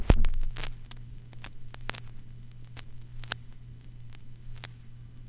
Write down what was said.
(no speech)